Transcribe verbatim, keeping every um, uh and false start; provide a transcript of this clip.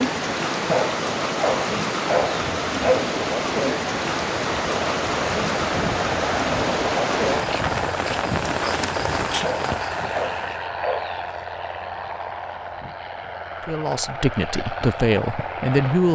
A loss of dignity to fail, and then who will